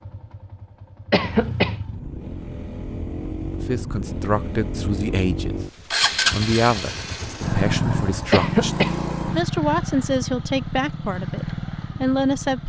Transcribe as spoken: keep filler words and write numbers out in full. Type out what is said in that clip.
Fist constructed through the ages. On the other, passion for destruction. Mister Watson says he'll take back part of it and let us have